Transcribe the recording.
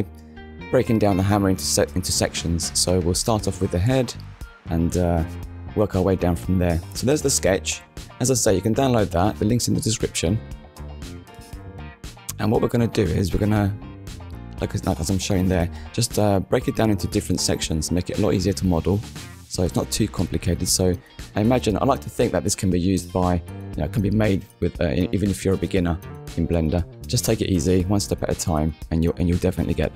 breaking down the hammer into sections. So we'll start off with the head and work our way down from there. So there's the sketch. As I say, you can download that, the link's in the description. And what we're going to do is we're going to, like as I'm showing there, just break it down into different sections, make it a lot easier to model, so it's not too complicated. So I like to think that this can be used by, can be made with, even if you're a beginner in Blender. Just take it easy, one step at a time, and you'll definitely get